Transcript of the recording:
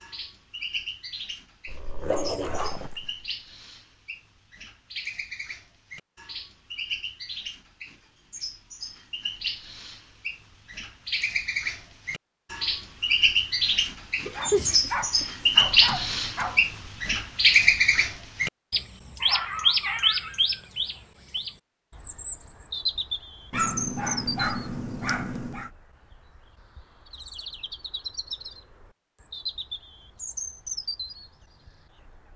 (no speech)